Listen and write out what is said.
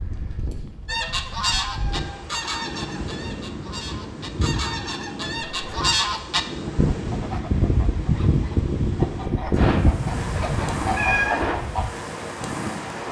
(no speech)